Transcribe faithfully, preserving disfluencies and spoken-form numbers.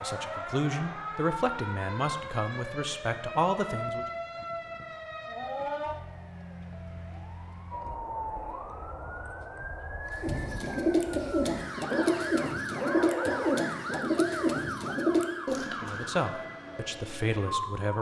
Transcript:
such a conclusion, the reflecting man must come with respect to all the things which of itself, which the fatalist would have